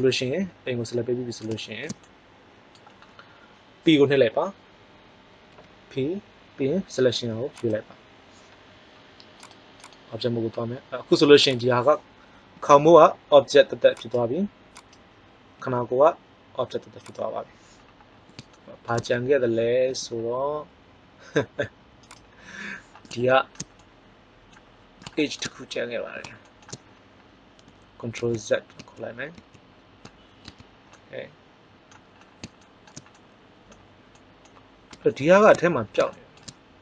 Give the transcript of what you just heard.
solution A को select baby solution P को नहीं ले पा P selection हो भी ले पा object को तो हमें कुछ solution जिया का खामुआ object तक फिर भी खाना को object तक फिर भी पाचंगे तो ले सुरो जिया H to कुचंगे वाले Control Z खोला है Okay. तो दिया का थे मत जाओ